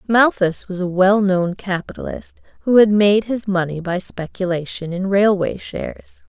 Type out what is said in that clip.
Malthus was a well-known capitalist who had made his money by speculation in railway shares.